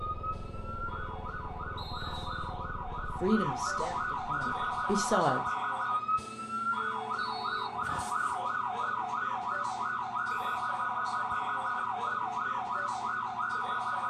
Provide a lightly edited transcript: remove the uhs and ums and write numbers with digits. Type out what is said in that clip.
Freedom stamped upon it. Besides,